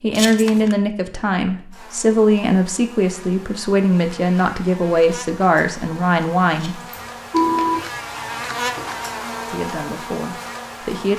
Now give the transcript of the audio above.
He intervened in the nick of time, civilly and obsequiously persuading Mitya not to give away cigars and Rhine wine he had done before, but he had